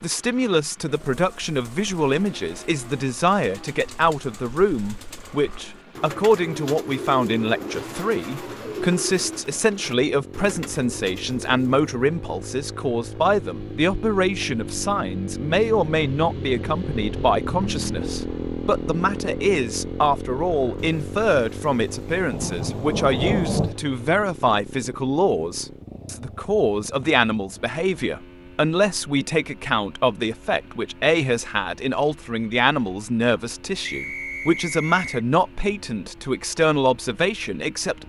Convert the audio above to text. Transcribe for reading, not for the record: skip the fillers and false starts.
The stimulus to the production of visual images is the desire to get out of the room, which, according to what we found in Lecture 3, consists essentially of present sensations and motor impulses caused by them. The operation of signs may or may not be accompanied by consciousness, but the matter is, after all, inferred from its appearances, which are used to verify physical laws, as the cause of the animal's behavior, unless we take account of the effect which A has had in altering the animal's nervous tissue, which is a matter not patent to external observation except